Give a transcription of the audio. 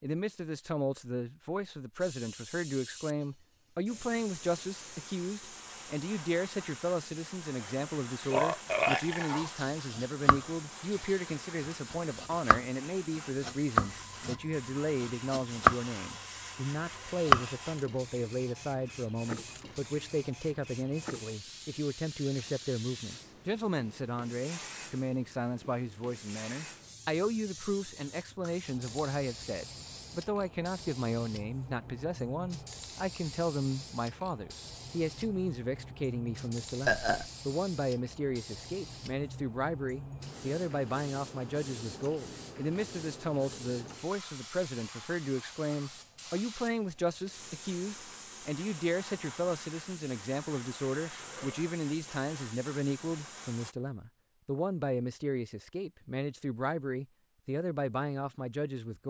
In the midst of this tumult, the voice of the president was heard to exclaim, "Are you playing with justice, accused? And do you dare set your fellow citizens an example of disorder, which even in these times has never been equaled? You appear to consider this a point of honor, and it may be for this reason that you have delayed acknowledgment of your name. Do not play with the thunderbolt they have laid aside for a moment, but which they can take up again instantly, if you attempt to intercept their movements." "Gentlemen," said Andre, commanding silence by his voice and manner, "I owe you the proofs and explanations of what I have said. But though I cannot give my own name, not possessing one, I can tell them my father's. He has two means of extricating me from this dilemma. The one by a mysterious escape, managed through bribery, the other by buying off my judges with gold." In the midst of this tumult, the voice of the president was heard to exclaim, "Are you playing with justice, accused? And do you dare set your fellow citizens an example of disorder, which even in these times has never been equaled?" From this dilemma. The one by a mysterious escape, managed through bribery, the other by buying off my judges with gold.